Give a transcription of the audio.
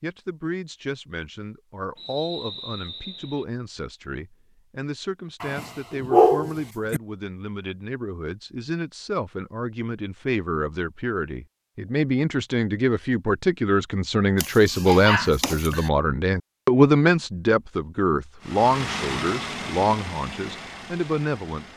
Yet the breeds just mentioned are all of unimpeachable ancestry, and the circumstance that they were formerly bred within limited neighborhoods is in itself an argument in favor of their purity. It may be interesting to give a few particulars concerning the traceable ancestors of the modern Dane. With immense depth of girth, long shoulders, long haunches, and a benevolent,